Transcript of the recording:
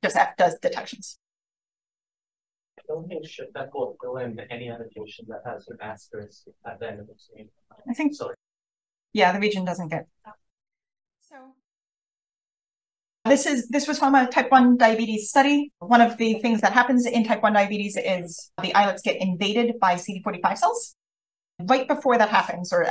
just F does detections. I don't think that will fill in any annotation that has an asterisk at the end of the name. I think so. Yeah, the region doesn't get that. So this was from a type 1 diabetes study. One of the things that happens in type 1 diabetes is the islets get invaded by CD45 cells. Right before that happens, or